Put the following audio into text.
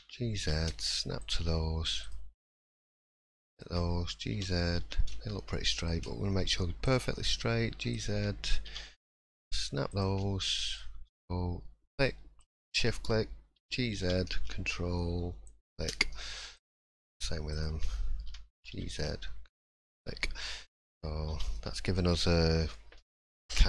GZ, snap to those. Those GZ, they look pretty straight, but we're going to make sure they're perfectly straight. GZ, snap those. So click, shift click, GZ, control, click. Same with them. GZ, click. So that's given us a